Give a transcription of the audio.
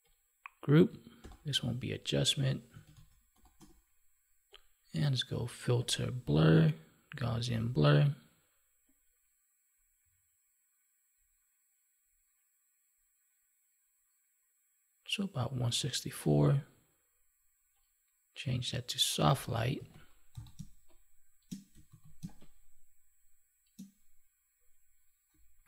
group. This won't be adjustment. And let's go filter blur, Gaussian blur. So about 164. Change that to soft light.